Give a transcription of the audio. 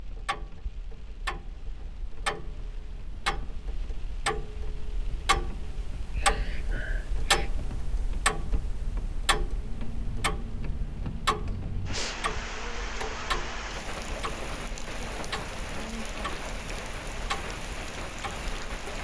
(no speech)